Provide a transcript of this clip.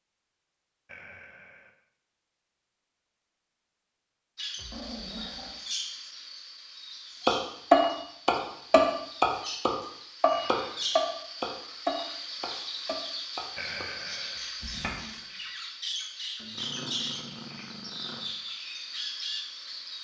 (no speech)